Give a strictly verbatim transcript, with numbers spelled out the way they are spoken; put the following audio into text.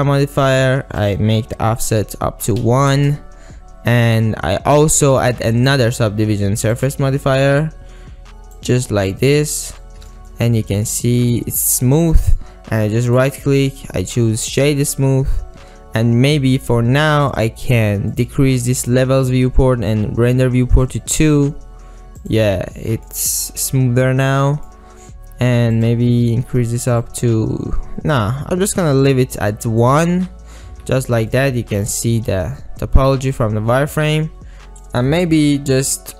modifier, I make the offset up to one, and I also add another subdivision surface modifier just like this, and you can see it's smooth. And I just right click, I choose shade smooth, and maybe for now I can decrease this levels viewport and render viewport to two. Yeah, it's smoother now. And maybe increase this up to, nah, I'm just gonna leave it at one, just like that. You can see the topology from the wireframe, and maybe just